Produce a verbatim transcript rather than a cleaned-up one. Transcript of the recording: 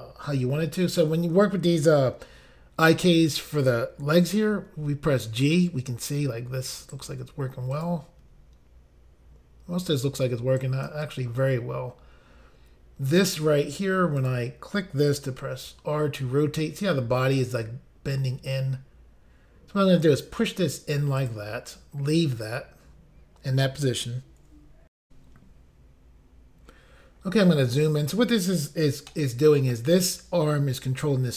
how you want it to. So when you work with these uh, I Ks for the legs here, we press G. We can see like this looks like it's working well. Most of this looks like it's working actually very well. This right here, when I click this to press R to rotate, see how the body is like bending in? So what I'm going to do is push this in like that, leave that in that position. Okay, I'm going to zoom in. So what this is, is, is doing is this arm is controlling this